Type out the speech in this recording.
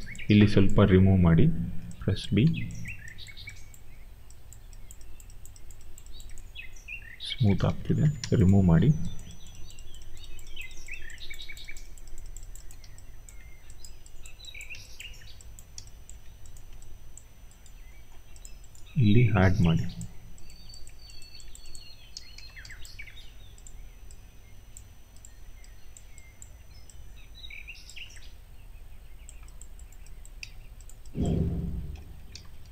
ಇಲ್ಲಿ ಸ್ವಲ್ಪ ರಿಮೂವ್ ಮಾಡಿ, ಪ್ರೆಸ್ ಬಿ, ಸ್ಮೂತ್ ಆಗ್ತಿದೆ, ರಿಮೂವ್ ಮಾಡಿ. ಇಲ್ಲಿ ಆ್ಯಡ್ ಮಾಡಿ.